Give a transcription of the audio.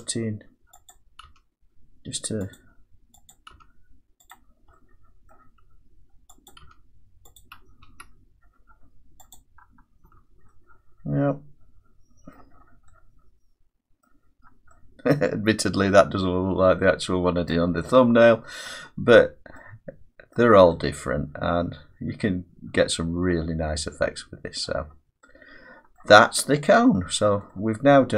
14 just to Admittedly, that doesn't look like the actual one I did on the thumbnail, but they're all different and you can get some really nice effects with this. So that's the cone. So we've now done